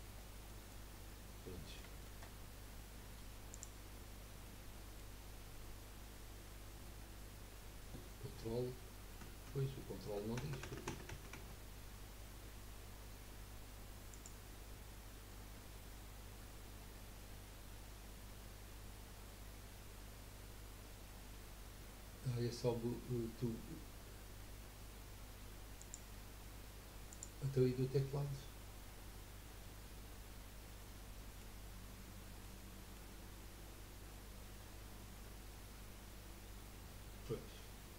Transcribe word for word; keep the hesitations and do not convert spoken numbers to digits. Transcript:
pięć. Control. Pois o control não diz. Ah, é só o tu. Até aí do teclado. Pois.